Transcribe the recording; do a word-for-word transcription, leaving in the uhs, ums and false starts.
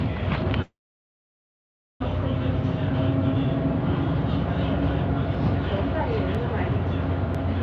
(no speech)